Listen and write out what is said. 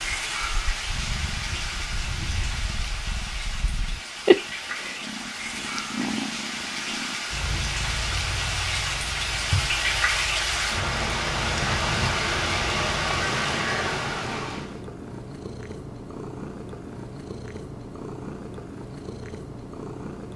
(no speech)